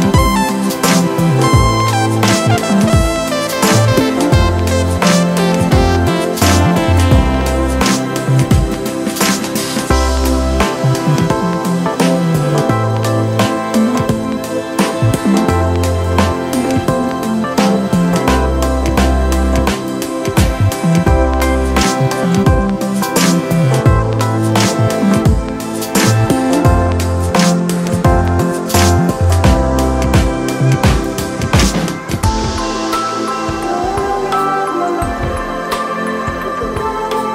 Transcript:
(no speech)